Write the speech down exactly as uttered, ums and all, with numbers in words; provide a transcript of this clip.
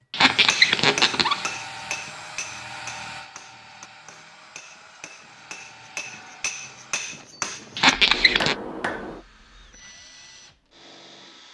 (no speech)